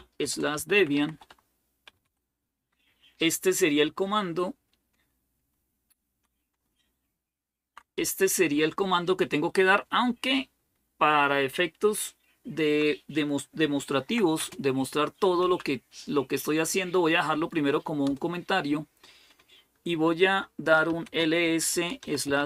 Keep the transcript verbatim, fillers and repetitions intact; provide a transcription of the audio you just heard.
slash debian. Este sería el comando. Este sería el comando que tengo que dar, aunque para efectos de, de demostrativos, demostrar todo lo que, lo que estoy haciendo, voy a dejarlo primero como un comentario y voy a dar un ls slash